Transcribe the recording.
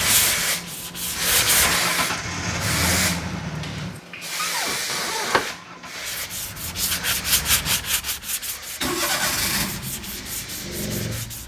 (no speech)